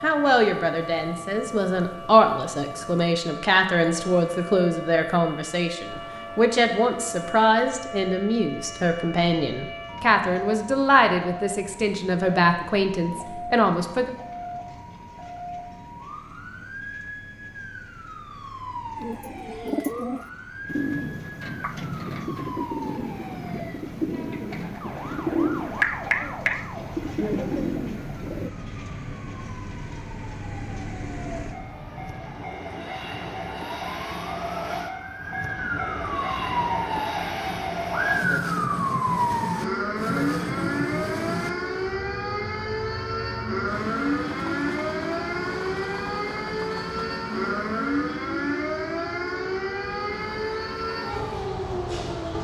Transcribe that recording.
"How well your brother dances," was an artless exclamation of Catherine's towards the close of their conversation, which at once surprised and amused her companion. Catherine was delighted with this extension of her Bath acquaintance, and almost forgot.